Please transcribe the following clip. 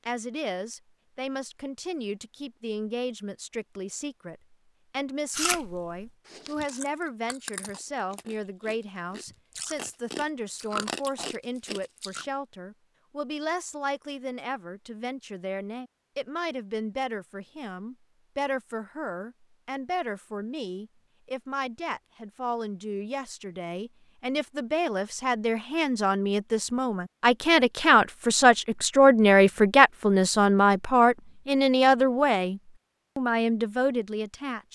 As it is, they must continue to keep the engagement strictly secret, and Miss Milroy, who has never ventured herself near the great house since the thunderstorm forced her into it for shelter, will be less likely than ever to venture there next. It might have been better for him, better for her, and better for me, if my debt had fallen due yesterday, and if the bailiffs had their hands on me at this moment. I can't account for such extraordinary forgetfulness on my part in any other way. I am devotedly attached.